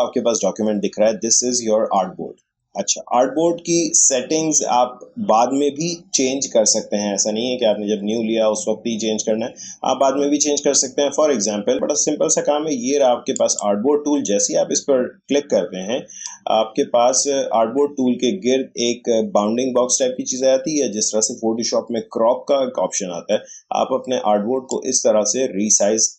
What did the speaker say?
आपके पास डॉक्यूमेंट दिख रहा है, दिस इज योर आर्टबोर्ड। अच्छा, आर्टबोर्ड की सेटिंग्स आप बाद में भी चेंज कर सकते हैं, ऐसा नहीं है कि आपने जब न्यू लिया उस वक्त ही चेंज करना है, आप बाद में भी चेंज कर सकते हैं। फॉर एग्जांपल बड़ा सिंपल सा काम है, ये रहा आपके पास आर्टबोर्ड टूल। जैसे ही आप इस पर क्लिक करते हैं आपके पास आर्टबोर्ड टूल के गिर्द एक बाउंडिंग बॉक्स टाइप की चीज़ आती है। जिस तरह से फोटोशॉप में क्रॉप का एक ऑप्शन आता है, आप अपने आर्टबोर्ड को इस तरह से रीसाइज